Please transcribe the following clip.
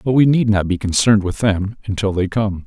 but we need not be concerned with them until they come.